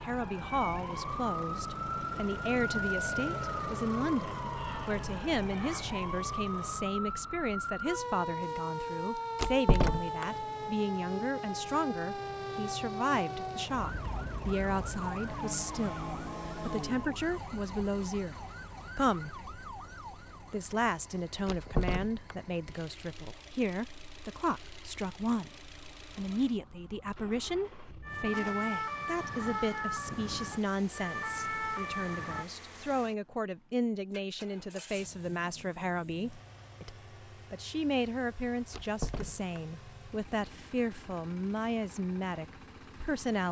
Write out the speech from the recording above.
Harrowby Hall was closed, and the heir to the estate was in London, where to him in his chambers came the same experience that his father had gone through, saving only that, being younger and stronger, he survived the shock. The air outside was still, but the temperature was below 0. "Come." This last in a tone of command that made the ghost ripple. Here the clock struck 1, and immediately the apparition faded away. "That is a bit of specious nonsense," returned the ghost, throwing a quart of indignation into the face of the master of Harrowby. But she made her appearance just the same, with that fearful miasmatic personality